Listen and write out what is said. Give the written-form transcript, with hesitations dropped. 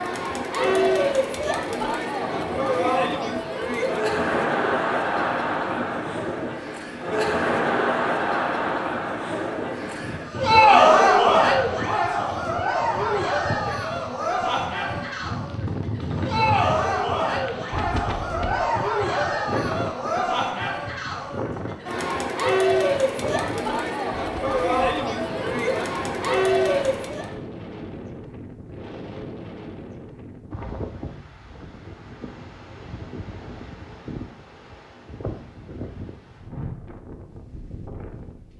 (no speech)